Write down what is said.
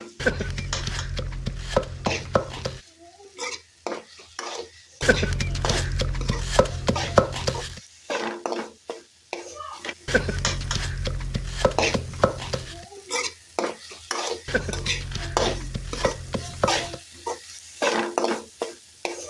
(no speech)